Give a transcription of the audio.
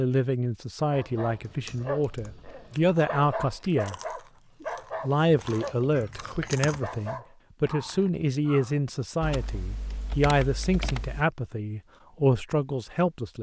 living in society like a fish in water. The other Al Castilla, lively, alert, quick in everything, but as soon as he is in society, he either sinks into apathy or struggles helplessly.